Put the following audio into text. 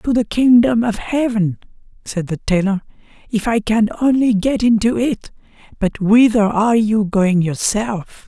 "To the kingdom of heaven," said the tailor, "if I can only get into it. But whither are you going yourself?"